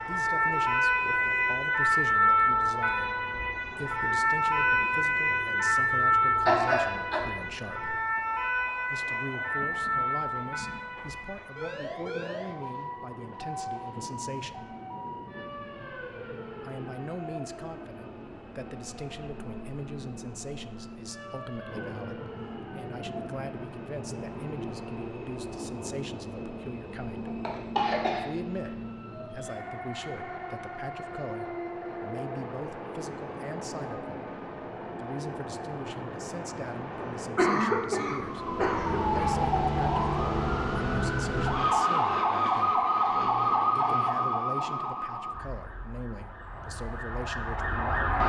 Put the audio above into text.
These definitions would have all the precision that can be desired if the distinction between physical and psychological causation were clear and sharp. This degree of force or liveliness is part of what we ordinarily mean by the intensity of a sensation. I am by no means confident that the distinction between images and sensations is ultimately valid, and I should be glad to be convinced that images can be reduced to sensations of a peculiar kind. If we admit, as I think we should, that the patch of color may be both physical and psychical, the reason for distinguishing the sense datum from the sensation disappears. We may say that the patch of color and no sensation is seen by the it can have a relation to the patch of color, namely, the sort of relation which we might